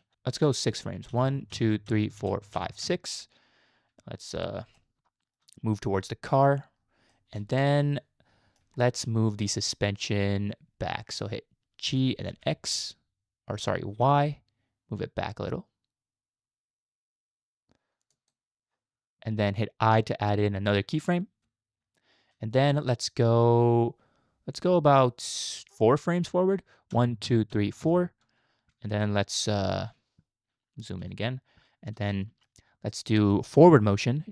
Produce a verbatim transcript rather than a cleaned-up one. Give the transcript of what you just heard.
let's go six frames. One, two, three, four, five, six. Let's uh, move towards the car. And then let's move the suspension back. So hit G and then X, or sorry, Y. Move it back a little. And then hit I to add in another keyframe. And then let's go, let's go about four frames forward. One, two, three, four. And then let's uh, zoom in again. And then let's do forward motion.